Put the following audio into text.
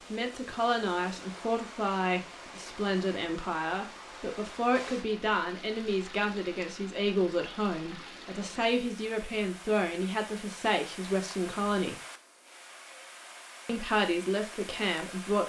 meant to colonize and fortify the splendid empire, but before it could be done, enemies gathered against his eagles at home, and to save his European throne he had to forsake his western colony. Parties left the camp and brought